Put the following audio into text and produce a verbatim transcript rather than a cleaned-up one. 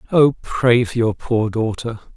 Oh, pray for your poor daughter.